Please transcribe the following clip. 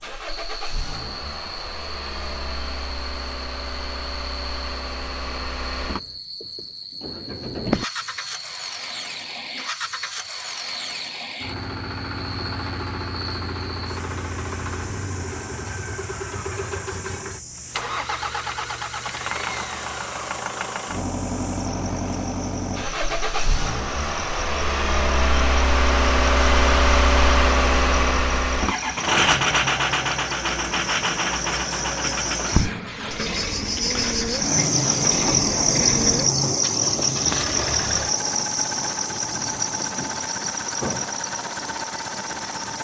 (no speech)